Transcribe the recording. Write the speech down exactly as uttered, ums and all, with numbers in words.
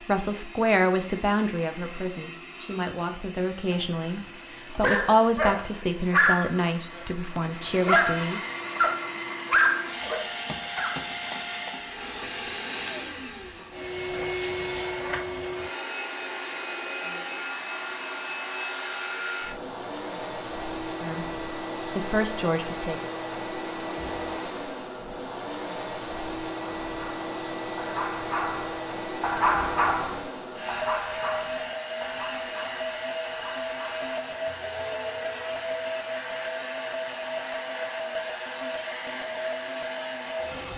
Russell Square was the boundary of her prison. She might walk thither occasionally, but was always back to sleep in her cell at night to perform cheerless duties. The first George was taken.